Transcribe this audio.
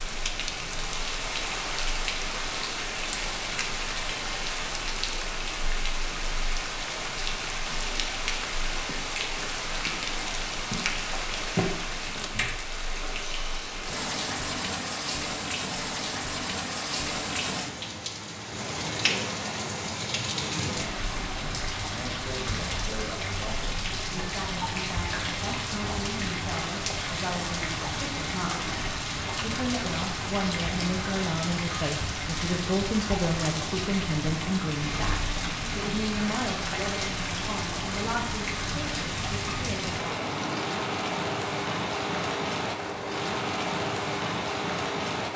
One year, Minister Lau made a space to report in Polonia the superintendent and green staff. It would mean the miles of railway intercoms and the last week of station disappeared.